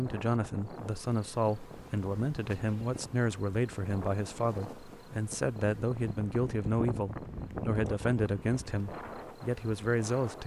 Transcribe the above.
to Jonathan, the son of Saul, and lamented to him what snares were laid for him by his father, and said that though he had been guilty of no evil, nor had offended against him, yet he was very zealous to